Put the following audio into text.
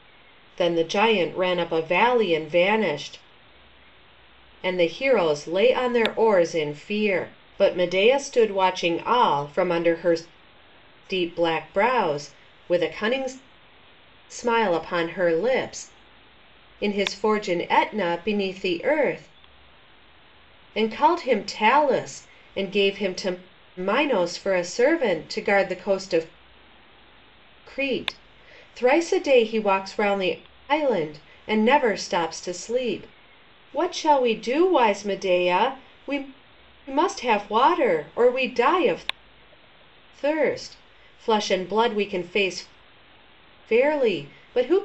Then the giant ran up a valley and vanished, and the heroes lay on their oars in fear. But Medea stood watching all from under her deep black brows, with a cunning smile upon her lips, in his forge in Aetna beneath the earth, and called him Talus, and gave him to Minos for a servant to guard the coast of Crete. Thrice a day he walks round the island, and never stops to sleep. What shall we do, wise Medea? We must have water, or we die of thirst. Flesh and blood we can face fairly, but who